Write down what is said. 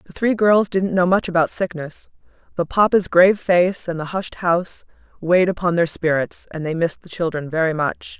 The three girls didn't know much about sickness, but Papa's grave face and the hushed house weighed upon their spirits, and they missed the children very much.